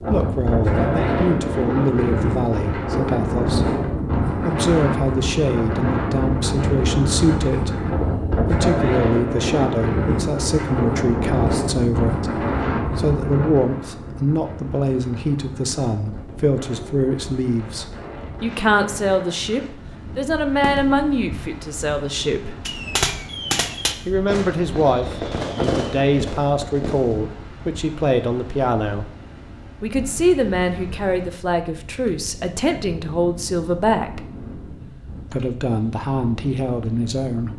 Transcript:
Look, Raoul, at that beautiful lily of the valley, said Athos. Observe how the shade and the damp situation suit it, particularly the shadow which that sycamore tree casts over it, so that the warmth, and not the blazing heat of the sun, filters through its leaves. You can't sail the ship. There's not a man among you fit to sail the ship. He remembered his wife, and the days past recalled, which he played on the piano. We could see the man who carried the flag of truce attempting to hold Silver back. Could have done the hand he held in his own.